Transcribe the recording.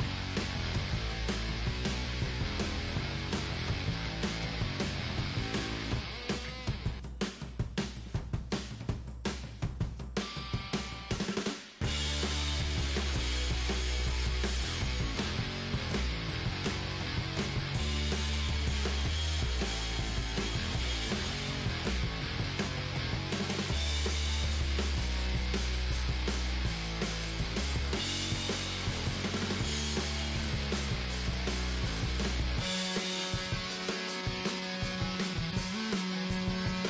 (no speech)